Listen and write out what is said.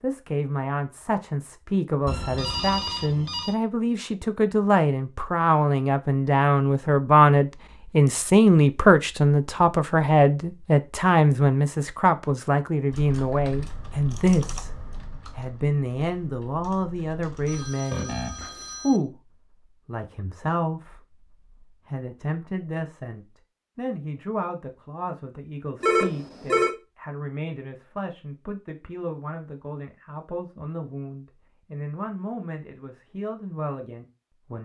This gave my aunt such unspeakable satisfaction that I believe she took a delight in prowling up and down with her bonnet insanely perched on the top of her head at times when Mrs. Krupp was likely to be in the way. And this had been the end of all the other brave men who, like himself, had attempted the ascent. Then he drew out the claws with the eagle's feet that had remained in his flesh and put the peel of one of the golden apples on the wound, and in one moment it was healed and well again.